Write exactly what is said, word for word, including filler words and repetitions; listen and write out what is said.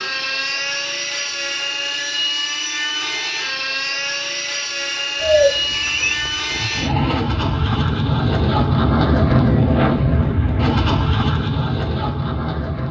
(no speech)